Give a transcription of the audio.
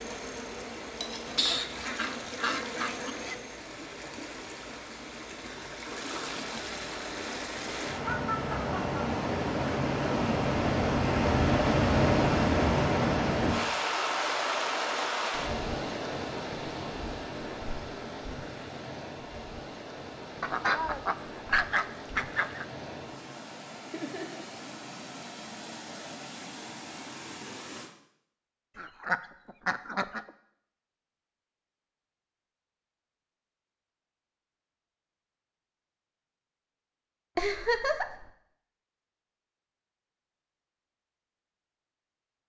(no speech)